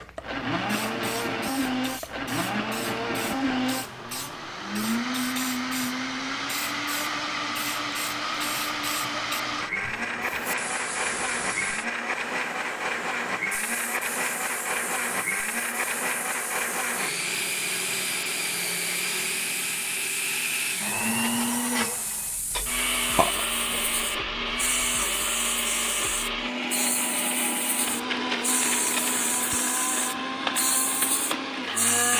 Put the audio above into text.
(no speech)